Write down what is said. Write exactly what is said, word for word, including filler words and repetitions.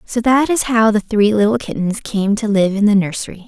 So that is how the three little kittens came to live in the nursery.